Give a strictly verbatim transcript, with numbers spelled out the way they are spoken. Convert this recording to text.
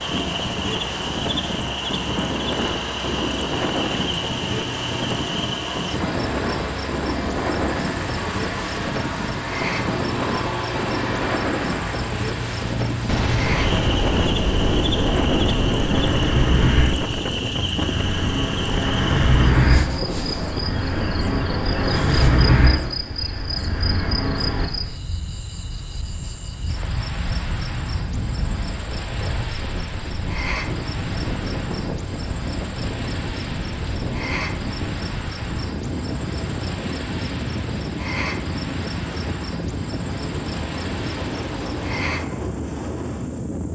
(no speech)